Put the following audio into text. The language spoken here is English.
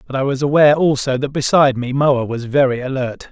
but I was aware also that beside me Moa was very alert.